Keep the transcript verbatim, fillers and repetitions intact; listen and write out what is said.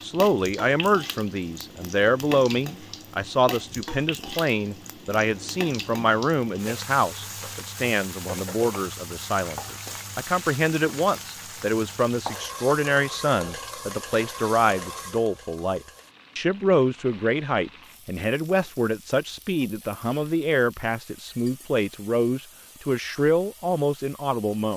Slowly, I emerged from these, and there below me, I saw the stupendous plain that I had seen from my room in this house that stands upon the borders of the silences. I comprehended at once that it was from this extraordinary sun that the place derived its doleful light. The ship rose to a great height, and headed westward at such speed that the hum of the air past its smooth plates rose to a shrill, almost inaudible moan.